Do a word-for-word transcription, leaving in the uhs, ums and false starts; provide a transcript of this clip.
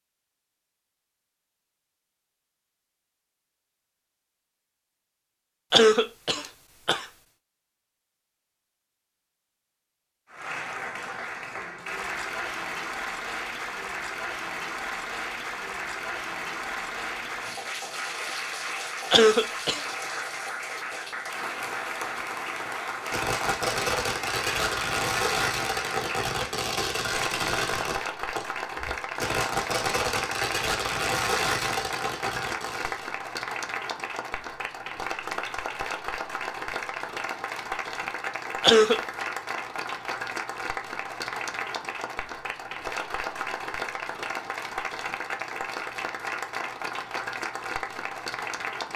(no speech)